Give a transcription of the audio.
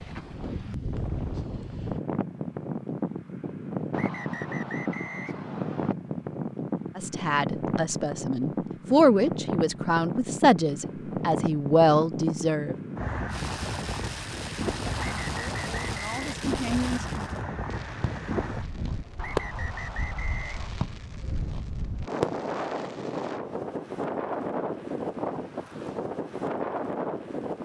Had a specimen, for which he was crowned with sedges, as he well deserved. All his companions